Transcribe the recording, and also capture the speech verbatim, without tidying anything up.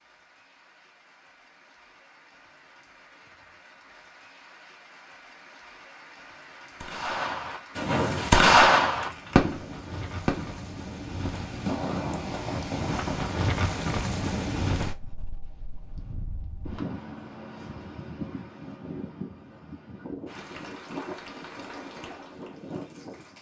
(no speech)